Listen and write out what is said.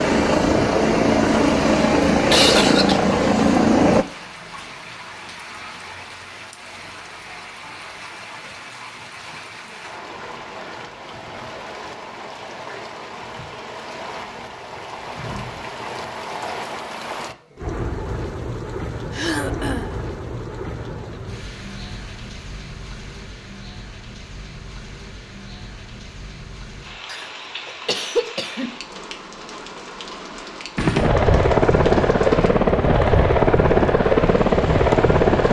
(no speech)